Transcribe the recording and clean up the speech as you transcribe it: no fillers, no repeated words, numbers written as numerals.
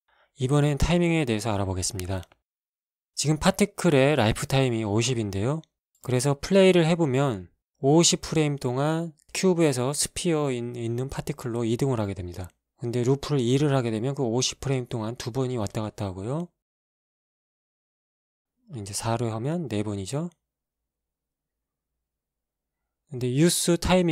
이번엔 타이밍에 대해서 알아보겠습니다. 지금 파티클의 라이프 타임이 50인데요. 그래서 플레이를 해보면 50프레임 동안 큐브에서 스피어에 있는 파티클로 이동을 하게 됩니다. 근데 루프를 2를 하게 되면 그 50프레임 동안 2번이 왔다 갔다 하고요. 이제 4를 하면 4번이죠. 근데 유스 타이밍